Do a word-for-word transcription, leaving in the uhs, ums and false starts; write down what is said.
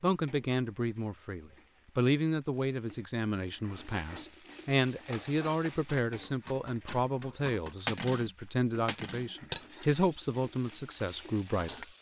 Pumpkin began to breathe more freely, believing that the weight of his examination was past, and, as he had already prepared a simple and probable tale to support his pretended occupation, his hopes of ultimate success grew brighter.